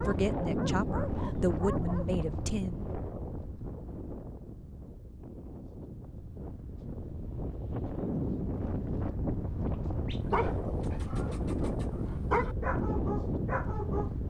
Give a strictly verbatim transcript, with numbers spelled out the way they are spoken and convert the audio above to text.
Forget Nick Chopper, the woodman made of tin.